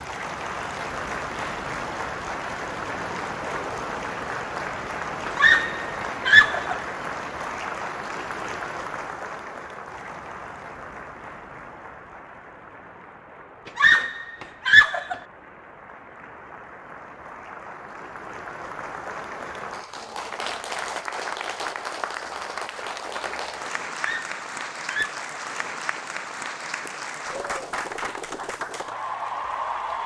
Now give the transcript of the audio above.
(no speech)